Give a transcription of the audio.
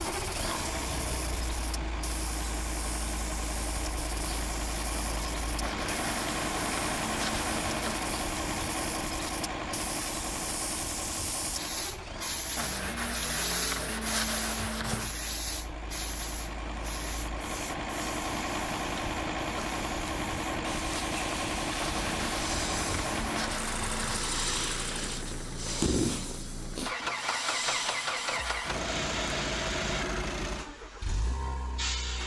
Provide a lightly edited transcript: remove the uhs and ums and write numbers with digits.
(no speech)